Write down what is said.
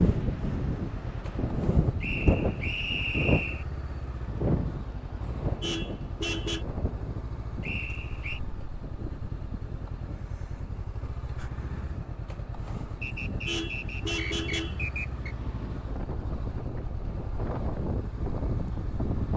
(no speech)